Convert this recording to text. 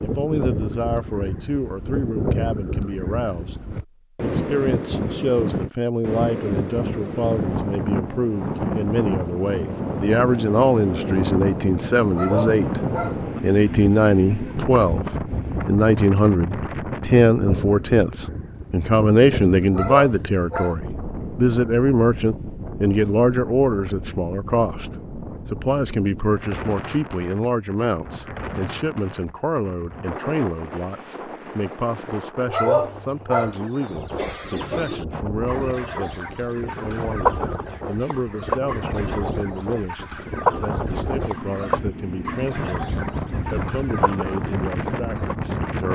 if only the desire for a 2- or 3-room cabin can be aroused. Experience shows that family life and industrial qualities may be improved in many other ways. The average in all industries in 1870 was 8, in 1890, 12, in 1900, 10 4/10. In combination, they can divide the territory, visit every merchant, and get larger orders at smaller cost. Supplies can be purchased more cheaply in large amounts, and shipments in carload and trainload lots make possible special, sometimes illegal, concessions from railroads and from carriers unwanted. The number of establishments has been diminished as the staple products that can be transported have come to be made in larger factories.